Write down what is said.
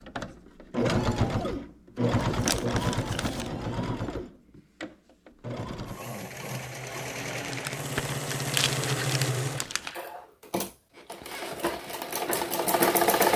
(no speech)